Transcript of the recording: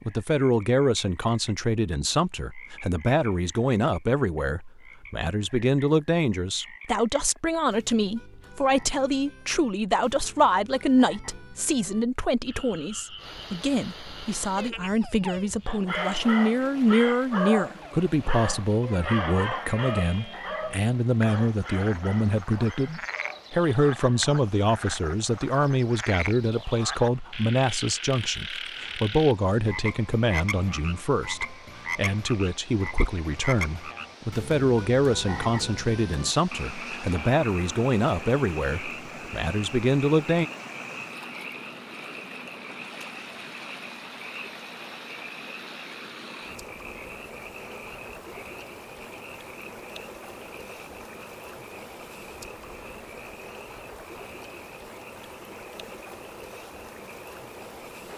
With the federal garrison concentrated in Sumter and the batteries going up everywhere, matters begin to look dangerous. Thou dost bring honor to me, for I tell thee truly thou dost ride like a knight, seasoned in 20 tourneys. Again, he saw the iron figure of his opponent rushing nearer, nearer, nearer. Could it be possible that he would come again, and in the manner that the old woman had predicted? Harry heard from some of the officers that the army was gathered at a place called Manassas Junction, where Beauregard had taken command on June 1st, and to which he would quickly return. With the federal garrison concentrated in Sumter and the batteries going up everywhere, matters begin to look dangerous.